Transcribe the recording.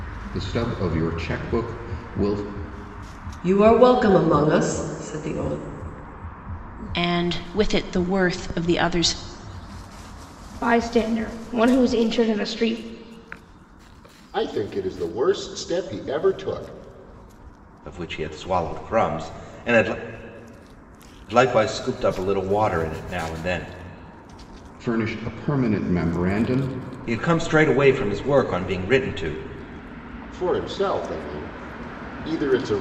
The stub of your checkbook will... You are welcome among us, said the old. And with it the worth of the others. Bystander, one who was injured in the street. I think it is the worst step he ever took. Of which he hath swallowed crumbs, and had likewise scooped up a little water in it now and then. Furnished a permanent memorandum. He had come straight away from his work on being written to. For himself, I mean. Either it's a